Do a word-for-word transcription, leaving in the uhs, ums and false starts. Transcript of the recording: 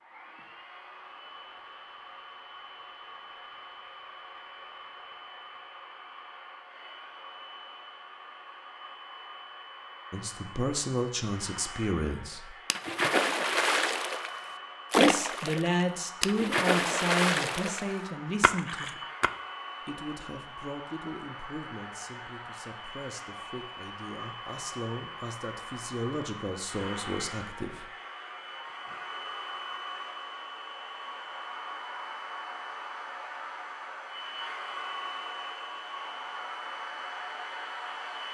It's the personal chance experience. Yes, the lad stood outside the passage and listened to it. It would have brought little improvement simply to suppress the freak idea as long as that physiological source was active.